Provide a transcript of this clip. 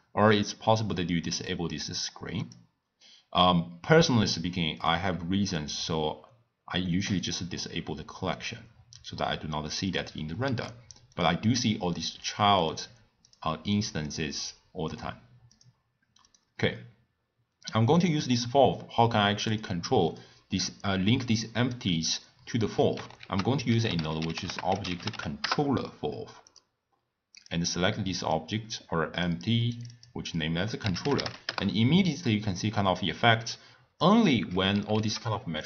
or it's possible that you disable this screen. Personally speaking, I have reasons, so I usually just disable the collection so that I do not see that in the render. But I do see all these child instances all the time. Okay, I'm going to use this for. How can I actually control this, link these empties to the for? I'm going to use a node which is object controller for, and select this object or empty, which name as a controller, and immediately you can see kind of the effect. Only when all these kind of